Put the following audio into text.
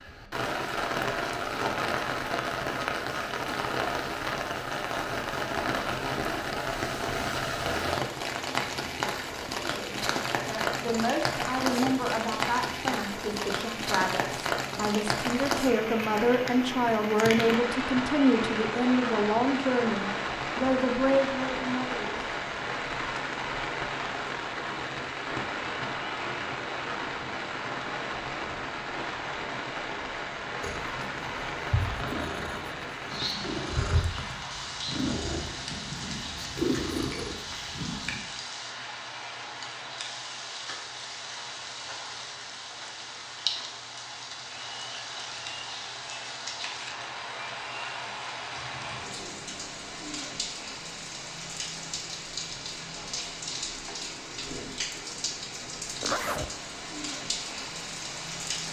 The most I remember about that camp is the jackrabbits. I was tender care the mother and child were enabled to continue to the end of the long journey, though the brave little mothers.